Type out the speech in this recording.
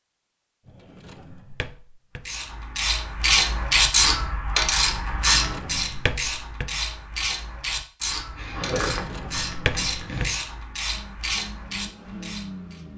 (no speech)